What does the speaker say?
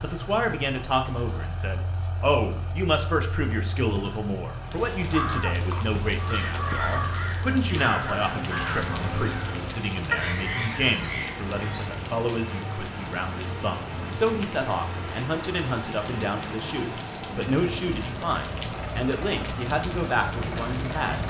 But the squire began to talk him over and said, "Oh, you must first prove your skill a little more, for what you did today was no great thing after all. Couldn't you now play off a good trick on the priest who was sitting in there and making game of you for letting such a fellow as you twist you round his thumb?" So he set off, and hunted up and down to the shoe, but no shoe did he find, and at length he had to go back with the one he had,